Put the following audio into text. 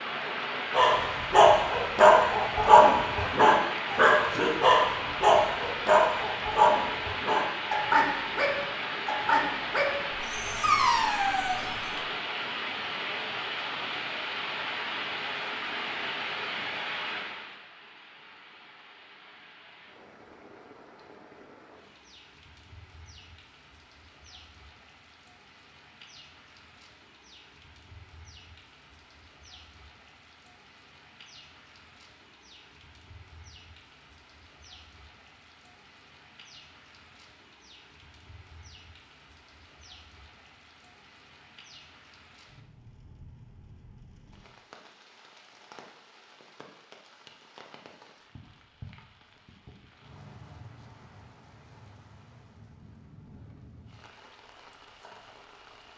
(no speech)